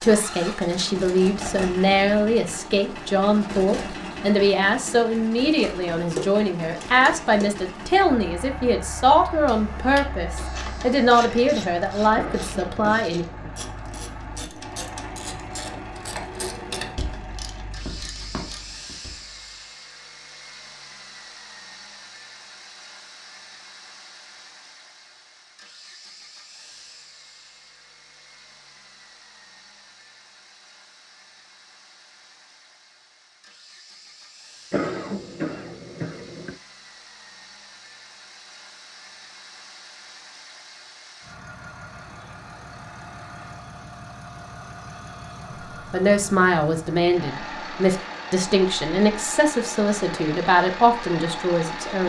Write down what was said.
to escape, and as she believed so narrowly escaped John Thorpe, and to be asked so immediately on his joining her, asked by Mr. Tilney as if he had sought her on purpose, it did not appear to her that life could supply any. But no smile was demanded. This distinction and excessive solicitude about it often destroys its own